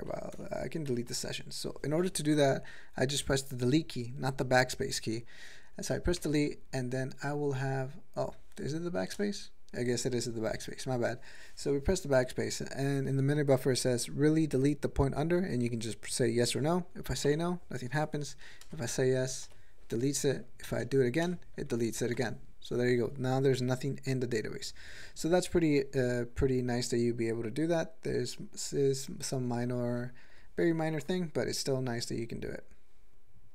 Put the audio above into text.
about. I can delete the session. So in order to do that, I just press the delete key, not the backspace key. And so I press delete, and then I will have, oh, is it the backspace? I guess it is the backspace, my bad. So we press the backspace, and in the minute buffer it says really delete the point under, and you can just say yes or no. If I say no, nothing happens. If I say yes, it deletes it. If I do it again, it deletes it again. So there you go. Now there's nothing in the database. So that's pretty nice that you'd be able to do that. There's some very minor thing, but it's still nice that you can do it.